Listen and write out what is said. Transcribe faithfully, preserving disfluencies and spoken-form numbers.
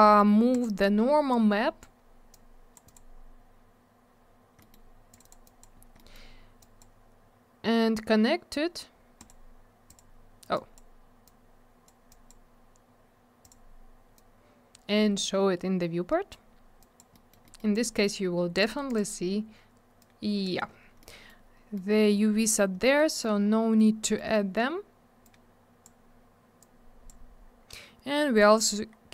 uh, move the normal map and connect it. Oh. And show it in the viewport. In this case, you will definitely see, yeah, the U Vs are there, so no need to add them. And we also